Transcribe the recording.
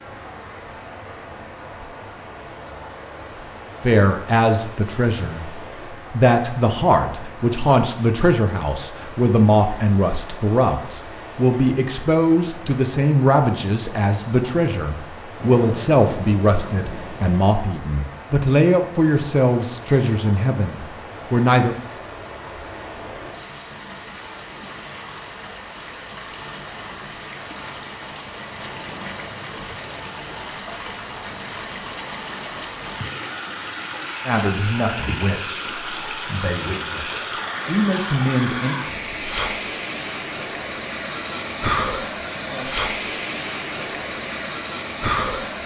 fair as the treasure, that the heart which haunts the treasure house where the moth and rust corrupt will be exposed to the same ravages as the treasure, will itself be rusted and moth-eaten. But lay up for yourselves treasures in heaven, where neither mattered not which they witness. We may commend